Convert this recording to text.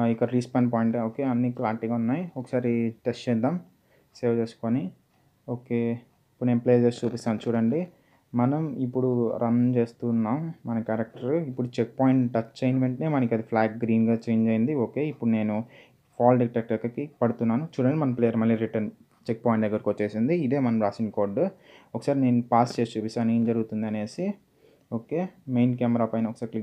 ఇక్కడ respawn point. Okay, అన్నీ క్లారిటీగా ఉన్నాయి. ఒకసారి టెస్ట్ చేద్దాం సేవ్ చేసుకొని. ఓకే, ఇప్పుడు నేను ప్లే చేసి చూపిస్తాను చూడండి. మనం ఇప్పుడు రన్ చేస్తున్నాం మన క్యారెక్టర్. ఇప్పుడు చెక్ పాయింట్ టచ్ అయిన వెంటనే మనకి అది ఫ్లాగ్ గ్రీన్గా చేంజ్ అయింది. ఓకే, ఇప్పుడు నేను ఫాల్ డిటెక్టర్కి పడుతున్నాను చూడండి. మన ప్లేయర్ మళ్ళీ రిటర్న్ చెక్ పాయింట్ దగ్గరకు వచ్చేసింది. ఇదే మనం రాసిన కోడ్. ఒకసారి నేను పాస్ చేసి చూపిస్తాను ఏం జరుగుతుంది అనేసి. ఓకే, మెయిన్ కెమెరా పైన ఒకసారి క్లిక్